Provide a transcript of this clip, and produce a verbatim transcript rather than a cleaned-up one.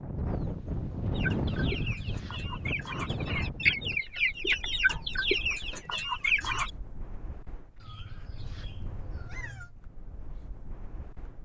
(no speech)